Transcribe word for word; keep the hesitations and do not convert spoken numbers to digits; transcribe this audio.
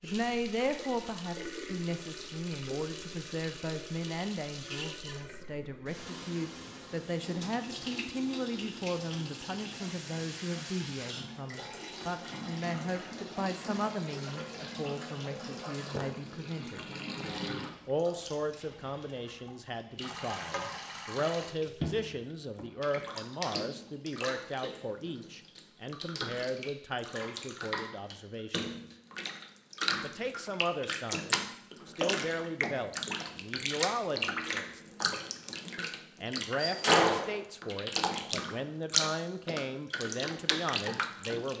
It may therefore perhaps be necessary, in order to preserve both men and angels in a state of rectitude, that they should have continually before them the punishment of those who have deviated from it. But we may hope that by some other means a fall from rectitude may be prevented. All sorts of combinations had to be tried, the relative positions of the Earth and Mars to be worked out for each, and compared with Tycho's recorded observations. But take some other science, still barely developed, meteorology, for instance, and draft those dates for it, but when the time came for them to be honored, they were